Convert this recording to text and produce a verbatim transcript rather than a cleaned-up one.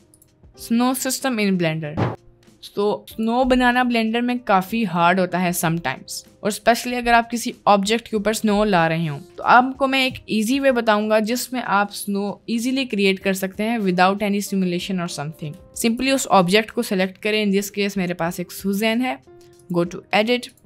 Snow system in Blender. तो snow बनाना blender में काफ़ी हार्ड होता है समटाइम्स, और स्पेशली अगर आप किसी ऑब्जेक्ट के ऊपर स्नो ला रहे हो। तो आपको मैं एक इजी वे बताऊंगा जिसमें आप स्नो इजीली क्रिएट कर सकते हैं विदाउट एनी सिमुलेशन और समथिंग। सिंपली उस ऑब्जेक्ट को सेलेक्ट करें, इन दिस केस मेरे पास एक सुजैन है। Go to edit,